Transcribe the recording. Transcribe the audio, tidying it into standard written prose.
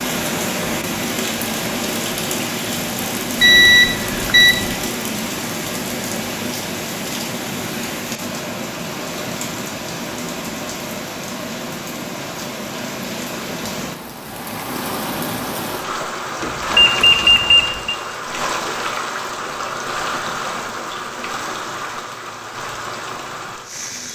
(no speech)